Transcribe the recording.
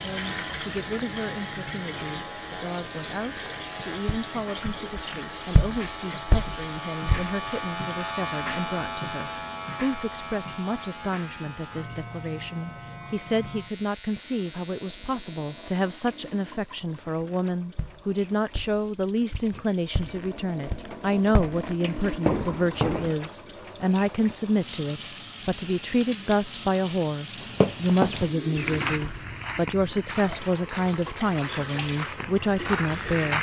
To get rid of her importunity, the dog went out. She even followed him to the street, and only ceased pestering him when her kittens were discovered and brought to her. Booth expressed much astonishment at this declaration. He said he could not conceive how it was possible to have such an affection for a woman who did not show the least inclination to return it. I know what the impertinence of virtue is, and I can submit to it; but to be treated thus by a whore You must forgive me, dear Booth, but your success was a kind of triumph over me, which I could not bear.